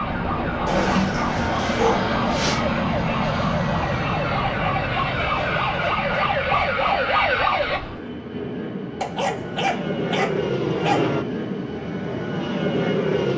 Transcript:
(no speech)